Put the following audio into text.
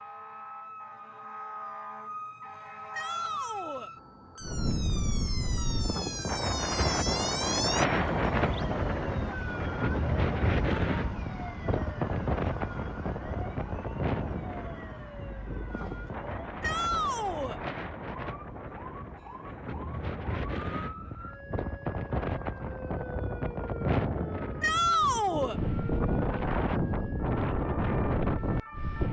(no speech)